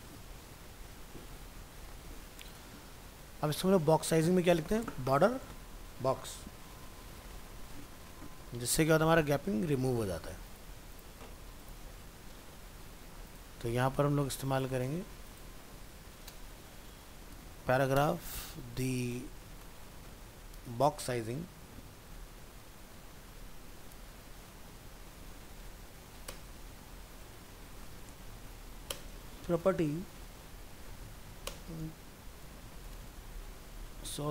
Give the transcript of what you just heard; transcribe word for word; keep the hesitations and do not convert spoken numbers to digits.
अब इसको हम लोग बॉक्स साइजिंग में क्या लिखते हैं, बॉर्डर बॉक्स, जिससे क्या होता है हमारा गैपिंग रिमूव हो जाता है। तो यहाँ पर हम लोग इस्तेमाल करेंगे paragraph the box sizing property